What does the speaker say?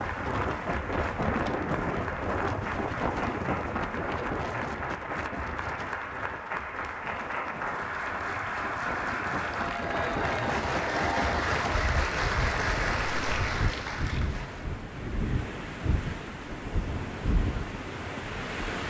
(no speech)